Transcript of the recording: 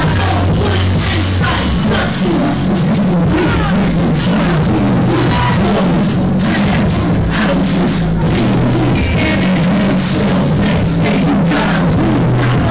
(no speech)